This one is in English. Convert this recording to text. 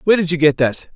Where did you get that?